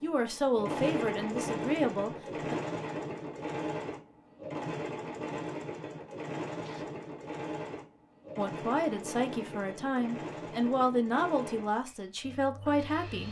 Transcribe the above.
You are so ill-favored and disagreeable. What quieted Psyche for a time, and while the novelty lasted, she felt quite happy.